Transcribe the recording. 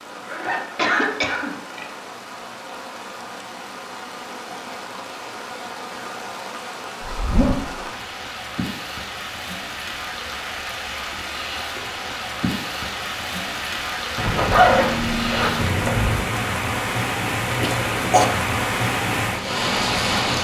(no speech)